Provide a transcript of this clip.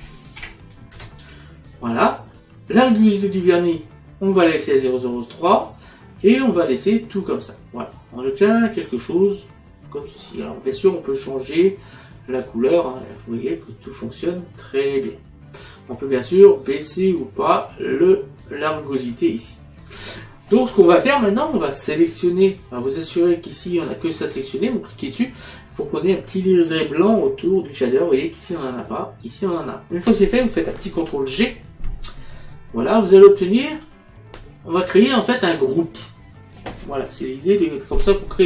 Voilà. L'Argus de Duvernay, on va l'annexer à 0003 et on va laisser tout comme ça. Voilà. On obtient quelque chose comme ceci. Alors bien sûr, on peut changer la couleur. Hein. Vous voyez que tout fonctionne très bien. On peut bien sûr baisser ou pas la rugosité ici. Donc ce qu'on va faire maintenant, on va sélectionner, on va vous assurer qu'ici on n'a que ça de sélectionner, vous cliquez dessus pour qu'on ait un petit liseré blanc autour du shader. Vous voyez qu'ici on n'en a pas, ici on en a. Une fois que c'est fait, vous faites un petit CTRL G. Voilà, vous allez obtenir, on va créer en fait un groupe. Voilà, c'est l'idée, comme ça pour créer